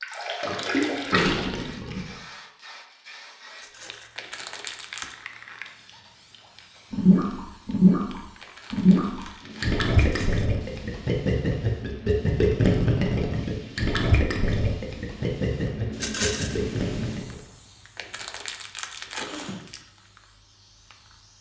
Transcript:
(no speech)